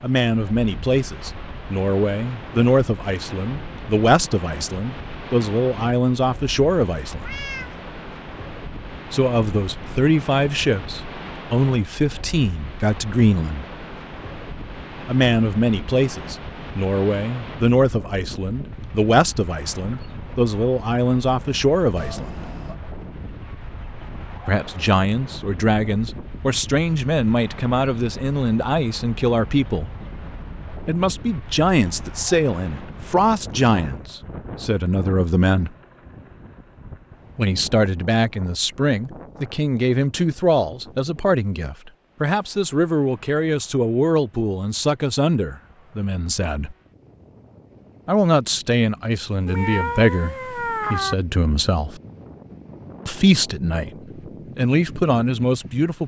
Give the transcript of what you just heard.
a man of many places. Norway, the north of Iceland, the west of Iceland, those little islands off the shore of Iceland. So of those 35 ships, only 15 got to Greenland. A man of many places. Norway, the north of Iceland, the west of Iceland, those little islands off the shore of Iceland. Perhaps giants or dragons or strange men might come out of this inland ice and kill our people. "It must be giants that sail in it, frost giants," said another of the men. When he started back in the spring, the king gave him 2 thralls as a parting gift. "Perhaps this river will carry us to a whirlpool and suck us under," the men said. "I will not stay in Iceland and be a beggar," he said to himself. Feast at night, and Leif put on his most beautiful